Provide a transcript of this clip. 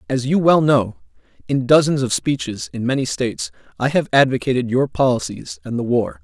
As you well know, in dozens of speeches in many states, I have advocated your policies and the war.